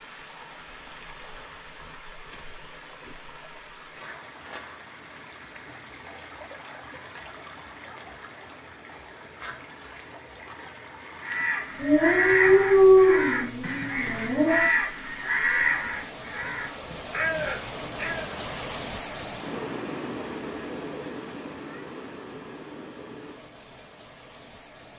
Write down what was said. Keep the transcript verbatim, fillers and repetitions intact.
(no speech)